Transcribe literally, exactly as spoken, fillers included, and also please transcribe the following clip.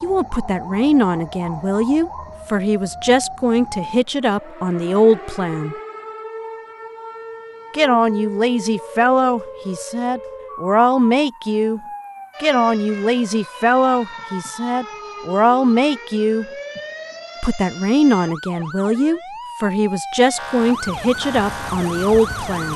You won't put that rein on again, will you? For he was just going to hitch it up on the old plan. "Get on, you lazy fellow," he said, "or I'll make you. Get on, you lazy fellow," he said, "or I'll make you." Put that rein on again, will you? For he was just going to hitch it up on the old plan.